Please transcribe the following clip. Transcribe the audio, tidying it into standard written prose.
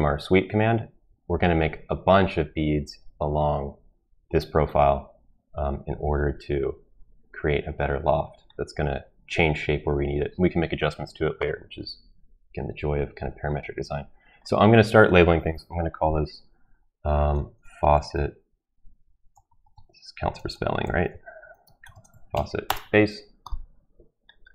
our sweep command, we're going to make a bunch of beads along this profile in order to create a better loft that's going to change shape where we need it. We can make adjustments to it later, which is, again, the joy of kind of parametric design. So I'm going to start labeling things. I'm going to call this faucet. This counts for spelling, right? Faucet base.